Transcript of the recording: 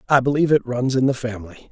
I believe it runs in the family.